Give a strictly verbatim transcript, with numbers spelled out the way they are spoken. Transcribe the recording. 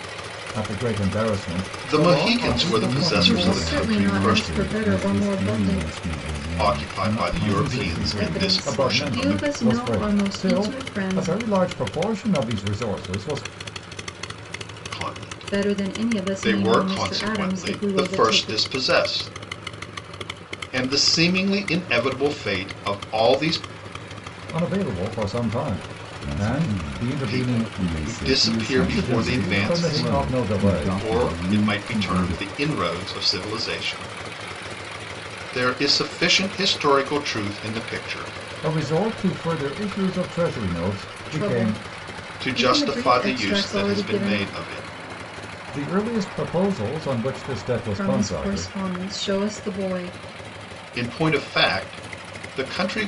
Not a great embarrassment. The Mohicans were the possessors of the country first occupied by the Europeans in this portion of the... That's great. Still, a very large proportion of these resources was... continent. Better than any of us. They were consequently we the first dispossessed. And the seemingly inevitable fate of all these... unavailable for some time. And the intervening disappear before the advances, or it might be termed the inroads of civilization. There is sufficient historical truth in the picture. A resort to further issues of treasury notes became to justify the use that has been made of it. The earliest proposals on which this debt was contracted show us the boy. In point of fact, the country